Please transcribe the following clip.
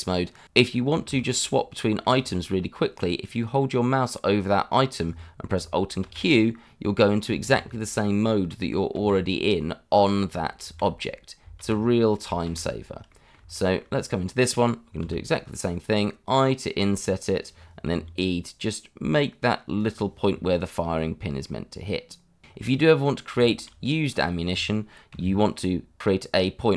mode. If you want to just swap between items really quickly, if you hold your mouse over that item and press Alt and Q, you'll go into exactly the same mode that you're already in on that object. It's a real time saver. So let's come into this one. We're going to do exactly the same thing. I to inset it, and then E to just make that little point where the firing pin is meant to hit. If you do ever want to create used ammunition, you want to create a point